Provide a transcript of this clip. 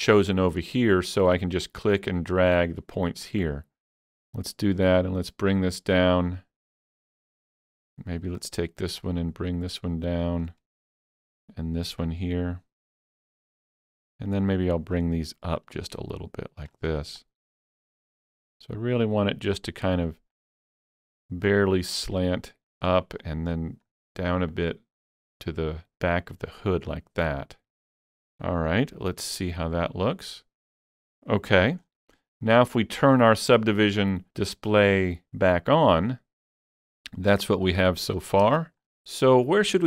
chosen over here, so I can just click and drag the points here. Let's do that, and let's bring this down. Maybe let's take this one and bring this one down, and this one here. And then maybe I'll bring these up just a little bit like this. So I really want it just to kind of barely slant up and then down a bit to the back of the hood like that. All right, let's see how that looks. Okay, now if we turn our subdivision display back on, that's what we have so far. So where should we